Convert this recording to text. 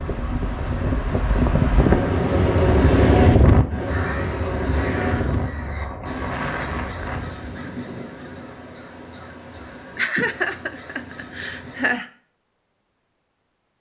(no speech)